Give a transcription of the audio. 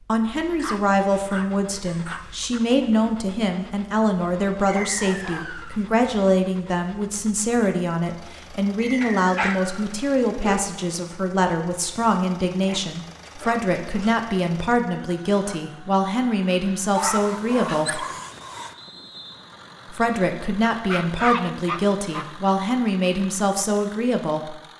On Henry's arrival from Woodston, she made known to him and Eleanor their brother's safety, congratulating them with sincerity on it, and reading aloud the most material passages of her letter with strong indignation. Frederick could not be unpardonably guilty, while Henry made himself so agreeable. Frederick could not be unpardonably guilty, while Henry made himself so agreeable.